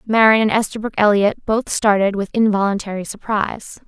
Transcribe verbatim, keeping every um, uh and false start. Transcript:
Marin and Esterbrook Elliott both started with involuntary surprise.